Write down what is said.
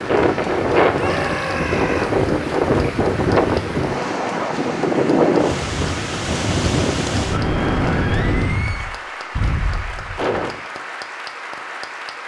(no speech)